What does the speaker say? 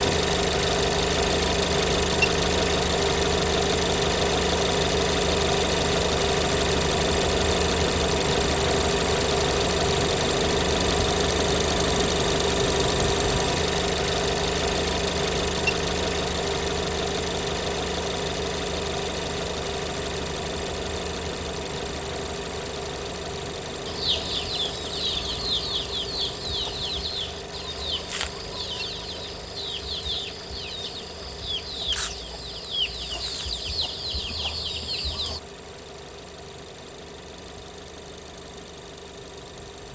(no speech)